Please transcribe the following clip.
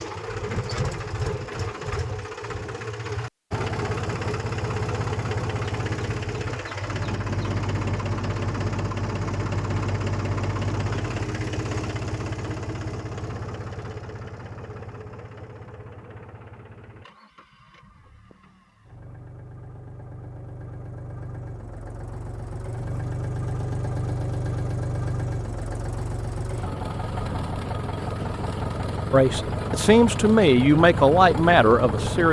It seems to me you make a light matter of a serious